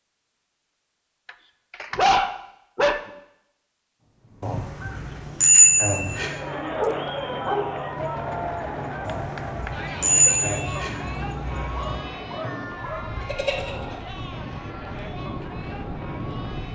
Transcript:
(no speech)